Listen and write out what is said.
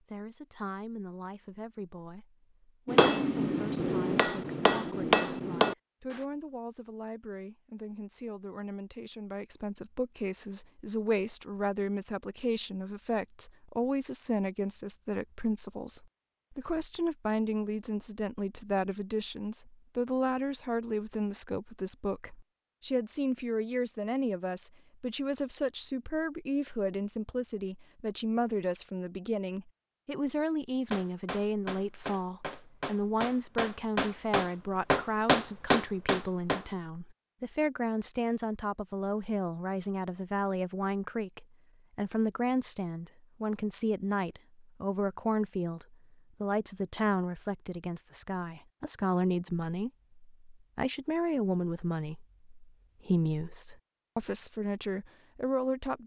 There is a time in the life of every boy when he for the first time takes the awkward path of life. To adorn the walls of a library and then conceal the ornamentation by expensive bookcases is a waste, or rather a misapplication, of effects, always a sin against aesthetic principles. The question of binding leads incidentally to that of editions, though the latter is hardly within the scope of this book. She had seen fewer years than any of us, but she was of such superb Evehood and simplicity that she mothered us from the beginning. It was early evening of a day in the late fall, and the Winesburg County Fair had brought crowds of country people into town. The fairground stands on top of a low hill rising out of the valley of Wine Creek, and from the grandstand one can see at night, over a cornfield, the lights of the town reflected against the sky. A scholar needs money. I should marry a woman with money, he mused. Office furniture, a roller-top